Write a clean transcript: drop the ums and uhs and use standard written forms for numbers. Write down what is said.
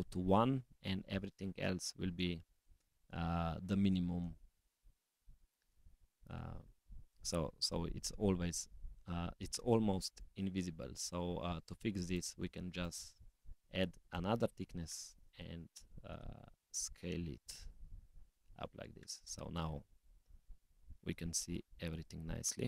to 1, and everything else will be the minimum. So it's always it's almost invisible. So to fix this, we can just add another thickness and scale it up like this. So now we can see everything nicely.